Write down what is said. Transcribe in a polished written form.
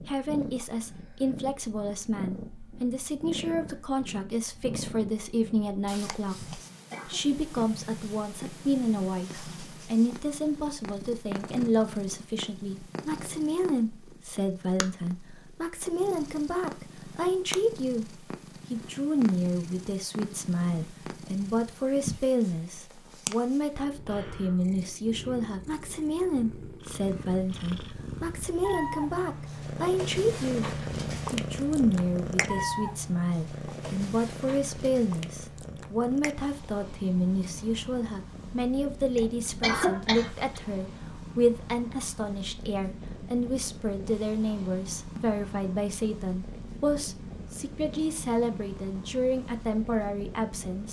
Heaven is as inflexible as man, and the signature of the contract is fixed for this evening at 9 o'clock. She becomes at once a queen and a wife, and it is impossible to thank and love her sufficiently. "Maximilian," said Valentine, "Maximilian, come back! I entreat you!" He drew near with a sweet smile, and but for his paleness, one might have thought him in his usual habit. "Maximilian," said Valentine, "Maximilian, come back! I entreat you!" He drew near with a sweet smile, and but for his paleness, one might have thought him in his usual habit. Many of the ladies present looked at her with an astonished air, and whispered to their neighbors, verified by Satan, was secretly celebrated during a temporary absence.